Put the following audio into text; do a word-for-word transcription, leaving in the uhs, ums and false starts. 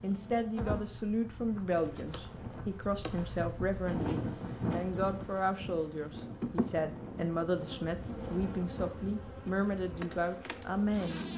Instead, he got a salute from the Belgians. He crossed himself reverently. "Thank God for our soldiers," he said, and Mother De Smet, weeping softly, murmured a devout "Amen."